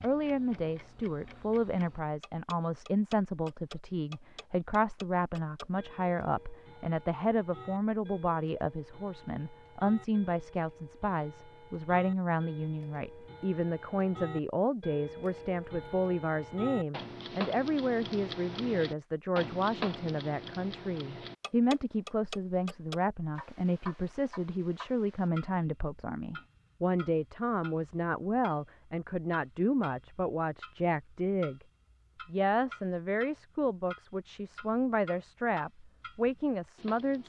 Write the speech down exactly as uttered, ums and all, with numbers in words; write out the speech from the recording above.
Earlier in the day, Stuart, full of enterprise and almost insensible to fatigue, had crossed the Rappahannock much higher up, and at the head of a formidable body of his horsemen, unseen by scouts and spies, was riding around the Union right. Even the coins of the old days were stamped with Bolivar's name, and everywhere he is revered as the George Washington of that country. He meant to keep close to the banks of the Rappahannock, and if he persisted, he would surely come in time to Pope's army. One day Tom was not well, and could not do much but watch Jack dig. Yes, and the very school books which she swung by their strap, waking a smothered